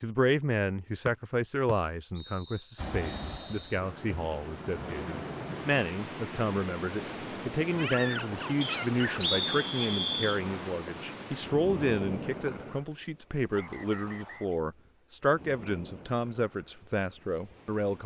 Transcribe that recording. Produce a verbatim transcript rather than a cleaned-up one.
To the brave men who sacrificed their lives in the conquest of space, this Galaxy Hall was dedicated. Manning, as Tom remembered it, had taken advantage of the huge Venusian by tricking him into carrying his luggage. He strolled in and kicked at the crumpled sheets of paper that littered the floor, stark evidence of Tom's efforts with Astro, the rail